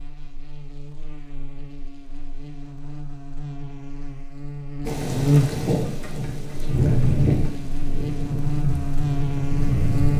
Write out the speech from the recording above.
(no speech)